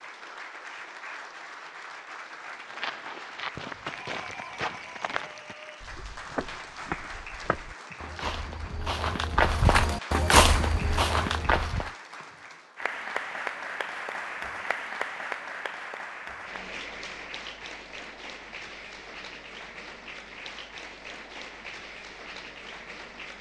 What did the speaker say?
(no speech)